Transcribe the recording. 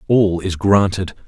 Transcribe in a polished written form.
all is granted